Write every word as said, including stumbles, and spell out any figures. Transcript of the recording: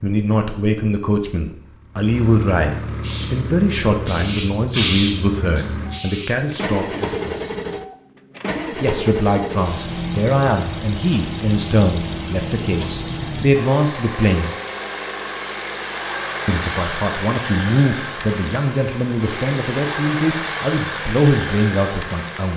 You need not awaken the coachman. Ali will ride. In a very short time, the noise of wheels was heard, and the carriage stopped. Yes, replied Franz. Here I am, and he, in his turn, left the case. They advanced to the plain. As if I thought one of you knew that the young gentleman was a friend of His Excellency, I would blow his brains out with my own.